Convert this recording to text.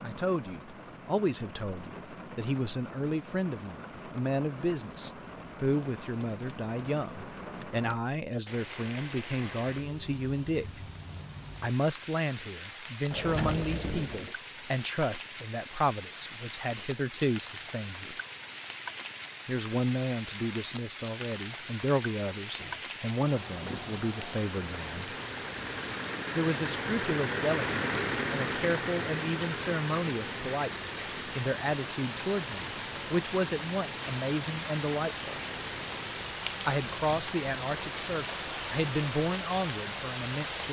I told you, always have told you, that he was an early friend of mine, a man of business, who, with your mother, died young, and I, as their friend, became guardian to you and Dick. I must land here, venture among these people, and trust in that Providence which had hitherto sustained you. Here's one man to be dismissed already, and there'll be others, and one of them will be the favored man." There was a scrupulous delicacy and a careful and even ceremonious politeness in their attitude toward me, which was at once amazing and delightful. I had crossed the Antarctic Circle. I had been borne onward for an immense